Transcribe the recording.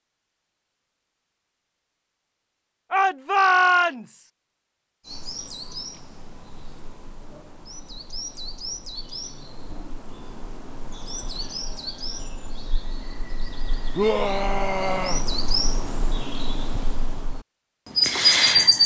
Advance!